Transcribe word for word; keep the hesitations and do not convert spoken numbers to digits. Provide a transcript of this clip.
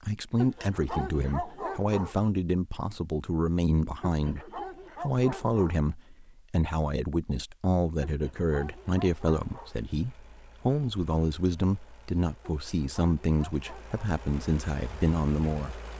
I explained everything to him, how I had found it impossible to remain behind, how I had followed him, and how I had witnessed all that had occurred. "My dear fellow," said he, "Holmes, with all his wisdom, did not foresee some things which have happened since I have been on the moor.